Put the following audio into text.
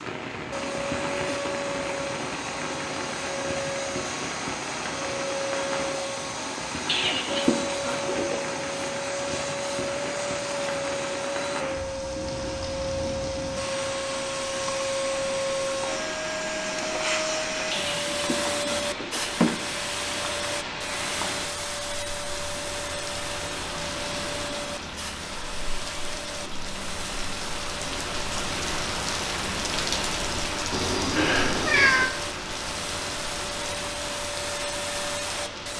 (no speech)